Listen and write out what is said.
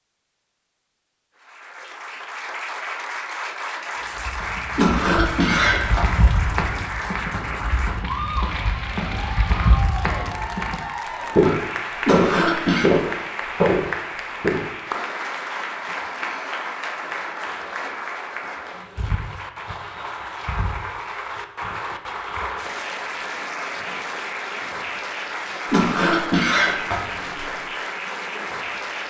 (no speech)